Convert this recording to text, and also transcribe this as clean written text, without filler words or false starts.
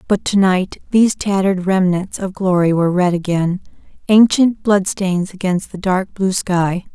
But tonight these tattered remnants of glory were red again, ancient bloodstains against the dark blue sky.